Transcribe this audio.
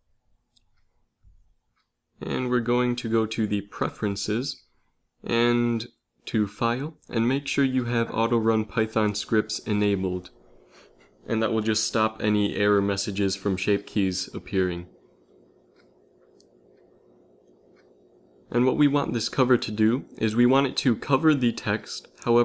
And we're going to go to the Preferences and to File, and make sure you have Auto Run Python Scripts enabled. And that will just stop any error messages from shape keys appearing. And what we want this cover to do is we want it to cover the text, however